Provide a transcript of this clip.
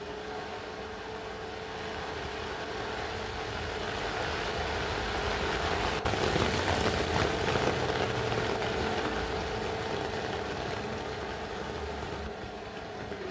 (no speech)